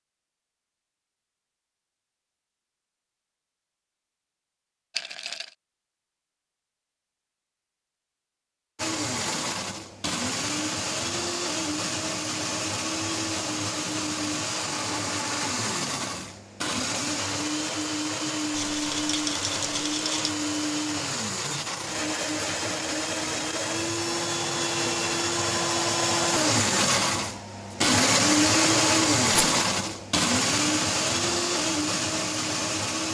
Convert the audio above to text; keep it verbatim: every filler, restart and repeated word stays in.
(no speech)